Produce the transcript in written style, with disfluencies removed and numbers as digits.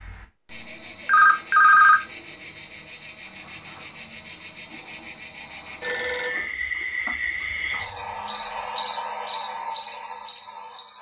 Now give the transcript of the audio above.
(no speech)